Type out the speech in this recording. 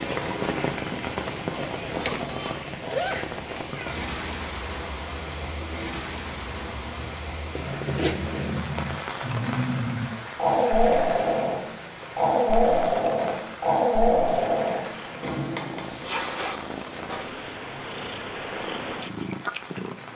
(no speech)